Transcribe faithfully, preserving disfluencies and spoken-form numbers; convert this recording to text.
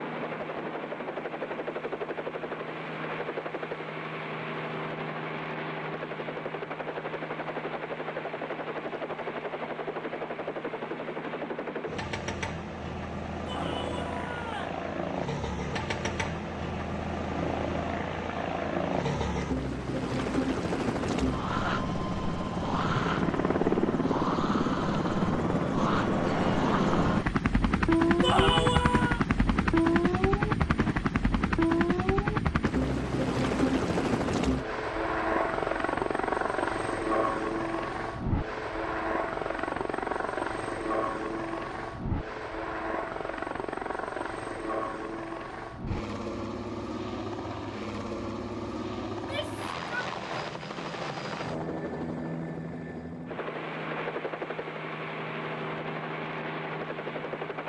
(no speech)